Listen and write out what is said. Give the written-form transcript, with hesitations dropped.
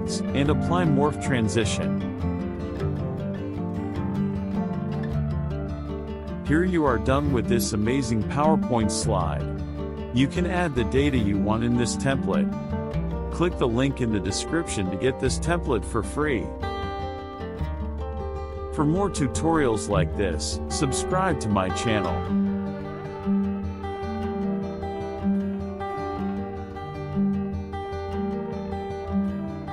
and apply morph transition. Here you are done with this amazing PowerPoint slide. You can add the data you want in this template. Click the link in the description to get this template for free. For more tutorials like this, subscribe to my channel.